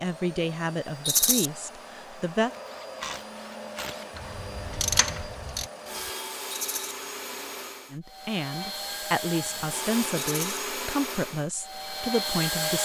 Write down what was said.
everyday habit of the priest, the and, at least ostensibly, comfortless to the point of